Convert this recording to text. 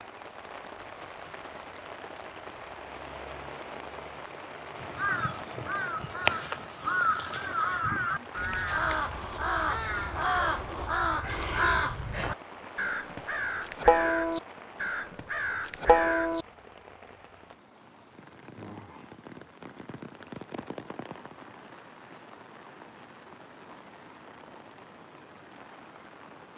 (no speech)